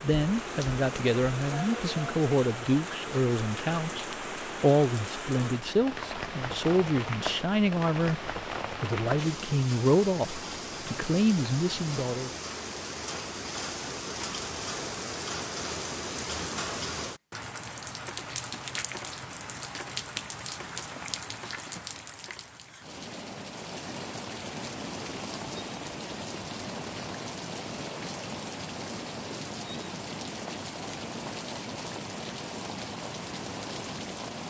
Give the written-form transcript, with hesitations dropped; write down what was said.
Then, having got together a magnificent cohort of dukes, earls, and counts, all in splendid silks, and soldiers in shining armour, the delighted King rode off to claim his missing daughter.